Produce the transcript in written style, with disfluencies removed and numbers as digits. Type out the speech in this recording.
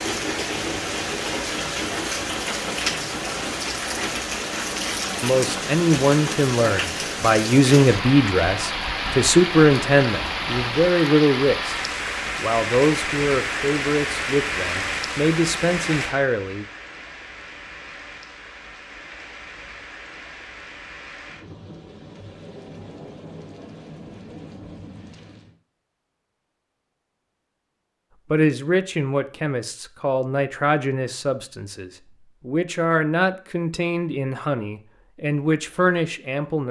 Almost anyone can learn by using a bead dress to superintend them with very little risk, while those who are favorites with them may dispense entirely. But is rich in what chemists call nitrogenous substances, which are not contained in honey and which furnish ample